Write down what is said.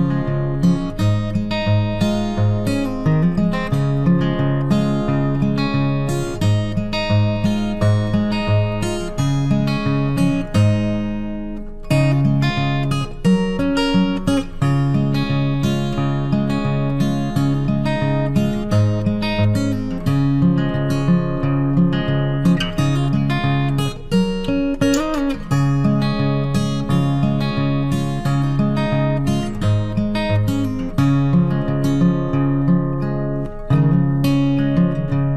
(no speech)